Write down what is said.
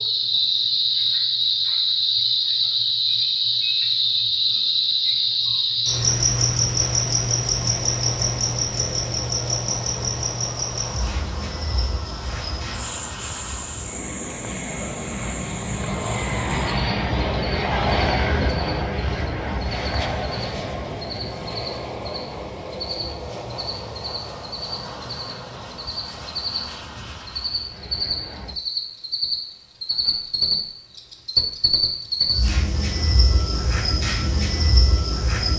(no speech)